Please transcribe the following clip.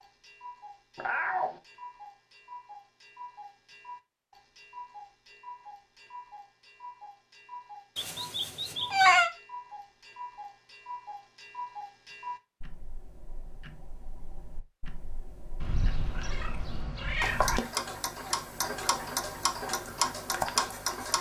(no speech)